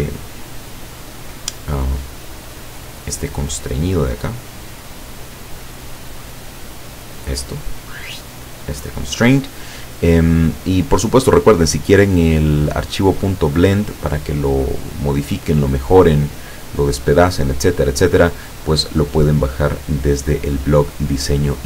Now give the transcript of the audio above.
constreñido de acá, este constraint. Y por supuesto recuerden, si quieren el archivo .blend para que lo modifiquen, lo mejoren, lo despedacen, etcétera, etcétera, pues lo pueden bajar desde el blog Diseño